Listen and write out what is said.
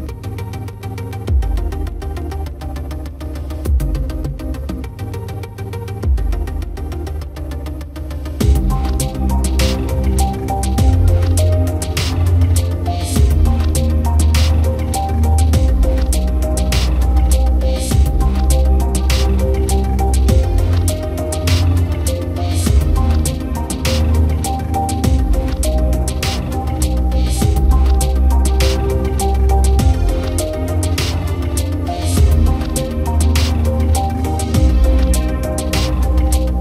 (no speech)